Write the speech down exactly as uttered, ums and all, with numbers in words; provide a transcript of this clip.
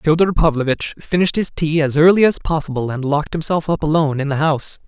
Fyodor Pavlovich finished his tea as early as possible and locked himself up alone in the house.